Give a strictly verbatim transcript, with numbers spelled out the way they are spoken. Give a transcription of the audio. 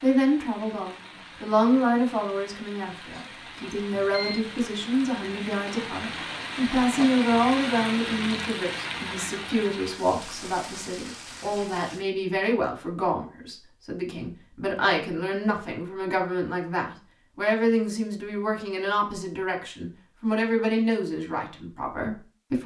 They then traveled on, the long line of followers coming after them, keeping their relative positions a hundred yards apart, and passing over all the ground that he had traversed in his circuitous walks about the city. "All that may be very well for goners," said the king, "but I can learn nothing from a government like that, where everything seems to be working in an opposite direction from what everybody knows is right and proper."